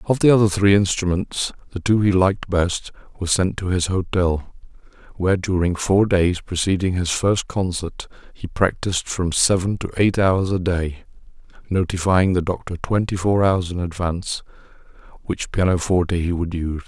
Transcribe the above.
Of the other 3 instruments, the 2 he liked best were sent to his hotel, where during 4 days preceding his first concert he practiced from 7 to 8 hours a day, notifying the doctor 24 hours in advance which pianoforte he would use.